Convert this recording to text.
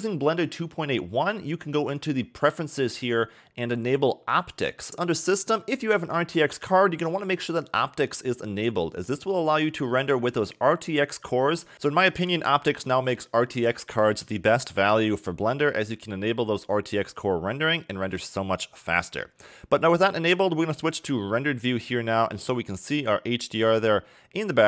Using Blender 2.81, you can go into the preferences here and enable optics. Under system, if you have an RTX card, you're going to want to make sure that optics is enabled, as this will allow you to render with those RTX cores. So in my opinion, optics now makes RTX cards the best value for Blender, as you can enable those RTX core rendering and render so much faster. But now with that enabled, we're going to switch to rendered view here now, and so we can see our HDR there in the background.